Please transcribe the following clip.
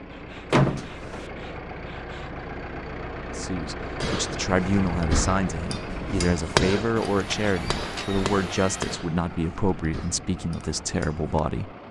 suit, which the tribunal had assigned to him, either as a favor or a charity, for the word justice would not be appropriate in speaking of this terrible body.